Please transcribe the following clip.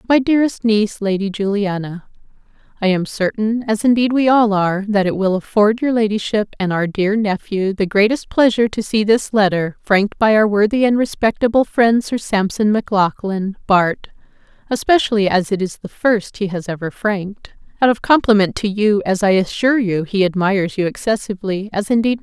My dearest niece, Lady Juliana, I am certain, as indeed we all are, that it will afford your ladyship and our dear nephew the greatest pleasure to see this letter, franked by our worthy and respectable friend Sir Sampson Maclaughlan, Bart, especially as it is the first he has ever franked. Out of compliment to you, as I assure you he admires you excessively, as indeed